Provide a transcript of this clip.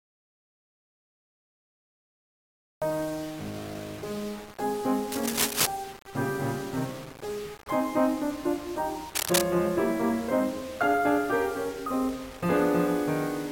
(no speech)